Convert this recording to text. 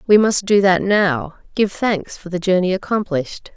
We must do that now. Give thanks for the journey accomplished.